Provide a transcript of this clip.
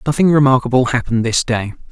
Nothing remarkable happened this day.